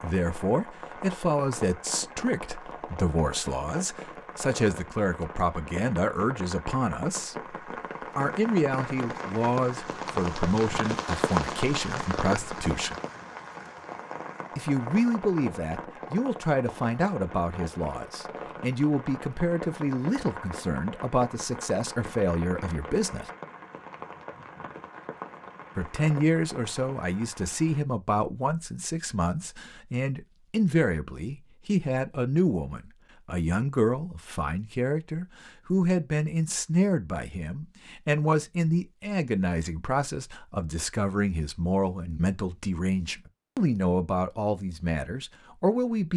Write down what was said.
Therefore, it follows that strict divorce laws, such as the clerical propaganda urges upon us, are in reality laws for the promotion of fornication and prostitution. If you really believe that, you will try to find out about his laws, and you will be comparatively little concerned about the success or failure of your business. For 10 years or so, I used to see him about once in 6 months, and invariably he had a new woman, a young girl of fine character, who had been ensnared by him and was in the agonizing process of discovering his moral and mental derangement. Will we know about all these matters, or will we be